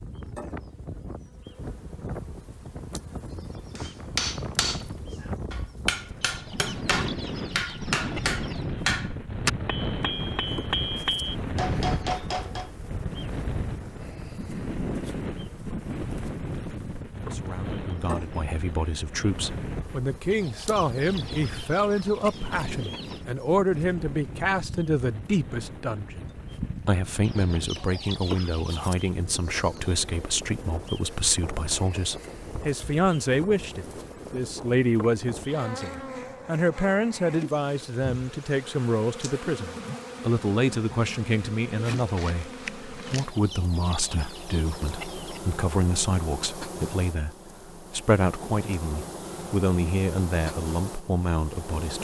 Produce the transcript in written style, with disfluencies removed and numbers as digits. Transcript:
Surrounded and guarded by heavy bodies of troops. When the king saw him, he fell into a passion and ordered him to be cast into the deepest dungeon. I have faint memories of breaking a window and hiding in some shop to escape a street mob that was pursued by soldiers. His fiancée wished it. This lady was his fiancée, and her parents had advised them to take some rolls to the prison. A little later, the question came to me in another way. What would the master do? And covering the sidewalks, it lay there, spread out quite evenly, with only here and there a lump or mound of bodies.